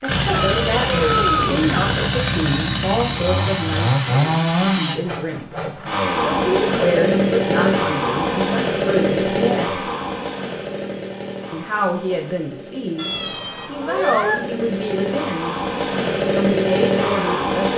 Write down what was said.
Except for that, clean off of the tea all sorts of nice things you can drink. Larry was not hungry, but prudent yet. And how he had been deceived, he vowed he would be revenged. So he gave orders